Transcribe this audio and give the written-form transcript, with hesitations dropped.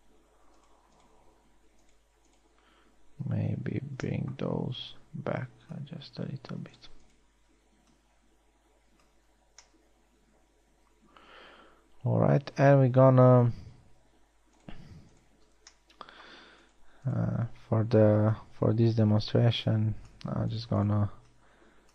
Maybe bring those back just a little bit. Alright, and we're gonna for this demonstration I'm just gonna